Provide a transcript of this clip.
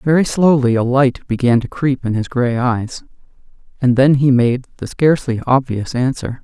Very slowly a light began to creep in his gray eyes, and then he made the scarcely obvious answer.